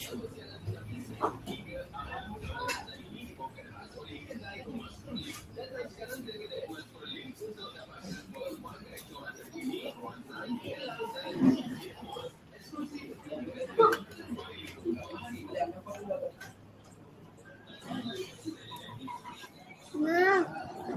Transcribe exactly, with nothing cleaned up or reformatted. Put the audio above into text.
(no speech)